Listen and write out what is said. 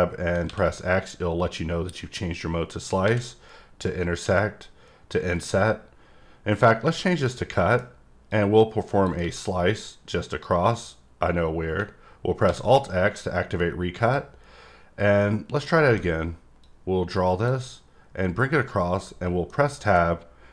and press X, it'll let you know that you've changed your mode to slice, to intersect, to inset. In fact, let's change this to cut, and we'll perform a slice just across. I know, weird. We'll press Alt X to activate recut, and let's try that again. We'll draw this and bring it across, and we'll press Tab